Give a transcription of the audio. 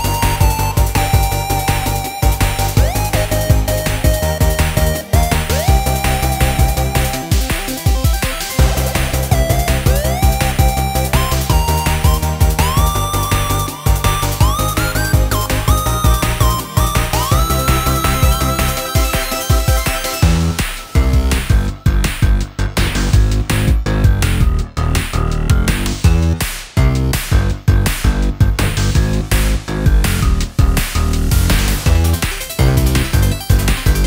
(no speech)